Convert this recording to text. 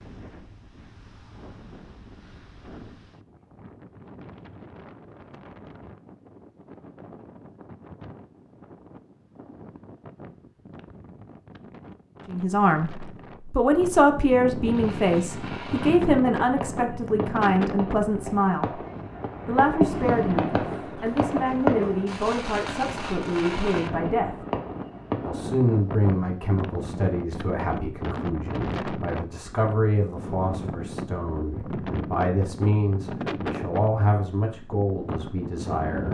his arm. But when he saw Pierre's beaming face, he gave him an unexpectedly kind and pleasant smile. The latter spared him, and this magnanimity Bonaparte subsequently repaid by death. I'll soon bring my chemical studies to a happy conclusion by the discovery of the Philosopher's Stone, and by this means we shall all have as much gold as we desire.